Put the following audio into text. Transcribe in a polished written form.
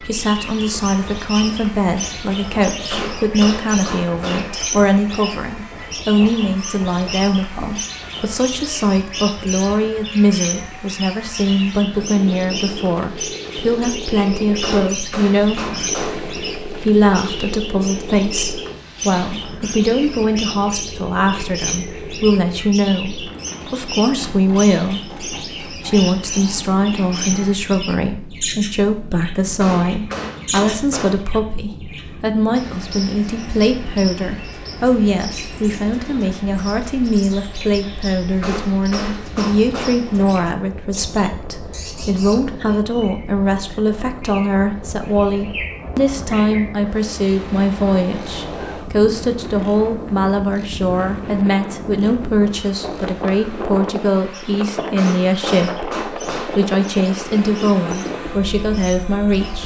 She sat on the side of a kind of a bed, like a couch, with no canopy over it, or any covering, only made to lie down upon. But such a sight of glory and misery was never seen by buccaneer before. "You'll have plenty of clothes, you know." He laughed at the puzzled face. "Well, if we don't go into hospital after them, we'll let you know." "Of course we will." She watched them stride off into the shrubbery and choked back a sigh. "Alison's got a puppy, and Michael's been eating plate powder. Oh yes, we found him making a hearty meal of plate powder this morning. If you treat Nora with respect, it won't have at all a restful effect on her," said Wally. "This time I pursued my voyage, coasted the whole Malabar shore, and met with no purchase but a great Portugal East India ship, which I chased into Goa, where she got out of my reach.